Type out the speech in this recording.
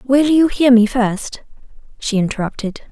"Will you hear me first?" she interrupted.